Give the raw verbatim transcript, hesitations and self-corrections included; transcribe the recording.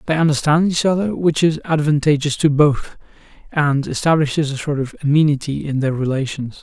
They understand each other, which is advantageous to both, and establishes a sort of amenity in their relations.